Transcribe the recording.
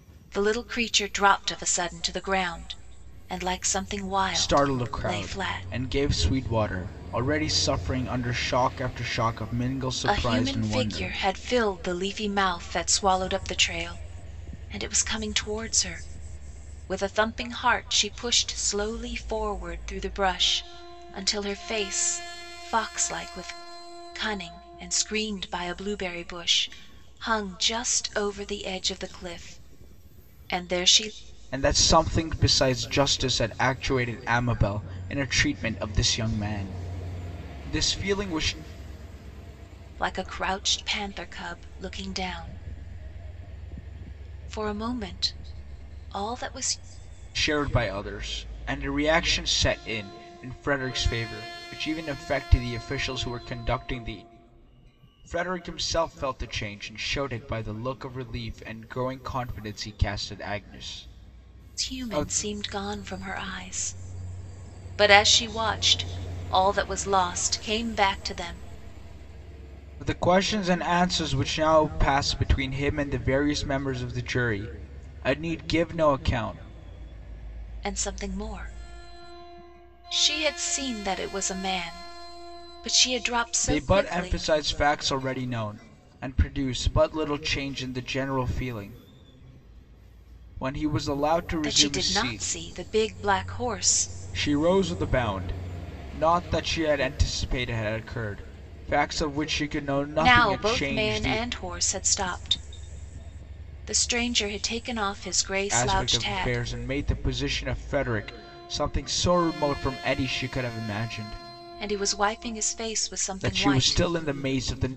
The little creature dropped of a sudden to the ground, and like something wild startled the crowd, lay flat. And gave Sweetwater, already suffering under shock after shock of mingled surprise and wonder. A human figure had filled the leafy mouth that swallowed up the trail, and it was coming towards her. With a thumping heart she pushed slowly forward through the brush until her face, fox-like with cunning and screened by a blueberry bush, hung just over the edge of the cliff. And there she... And that something besides justice had actuated Amabel in her treatment of this young man. This feeling was like a crouched panther cub looking down. For a moment, all that was shared by others, and a reaction set in Frederick's favor, which even affected the officials who were conducting the... Frederick himself felt the change and showed it by the look of relief and growing confidence he cast at Agnes. Human seemed gone from her eyes. But as she watched, all that was lost came back to them. The questions and answers which now passed between him and the various members of the jury, I need give no account. And something more. She had seen that it was a man, but she had dropped so quickly. They but emphasized facts already known, and produced but little change in the general feeling. When he was allowed to resume his seat, that she did not see the big black horse. She rose with a bound. Not that she had anticipated had occurred, facts of which she could know nothing. Now both man and horse had stopped. The stranger had taken off his gray slouched hat and made the position of Frederick something so remote from any she could have imagined. And he was wiping his face with something white. That she was still in the maze of the